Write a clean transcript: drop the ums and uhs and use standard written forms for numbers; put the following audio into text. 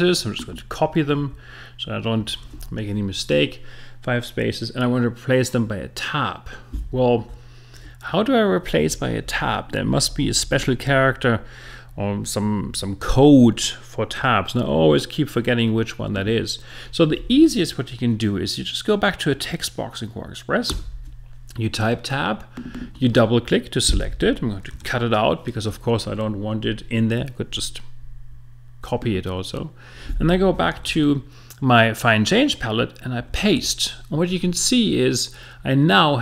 this. I'm just going to copy them so I don't make any mistake. 5 spaces, and I want to replace them by a tab. Well, how do I replace by a tab? There must be a special character or some code for tabs, and I always keep forgetting which one that is. So the easiest what you can do is you just go back to a text box in QuarkXPress. You type tab, you double click to select it. I'm going to cut it out because of course I don't want it in there. I could just copy it also. And I go back to my fine change palette and I paste. And what you can see is I now